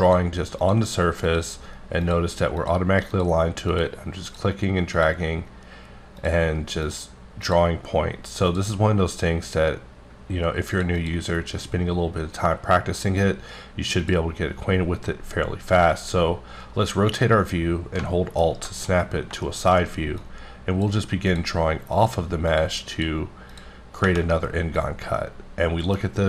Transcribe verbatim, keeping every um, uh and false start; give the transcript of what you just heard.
drawing just on the surface, and notice that we're automatically aligned to it. I'm just clicking and dragging and just drawing points. So this is one of those things that, you know, if you're a new user, just spending a little bit of time practicing it, you should be able to get acquainted with it fairly fast. So let's rotate our view and hold Alt to snap it to a side view, and we'll just begin drawing off of the mesh to create another end-on cut. And we look at this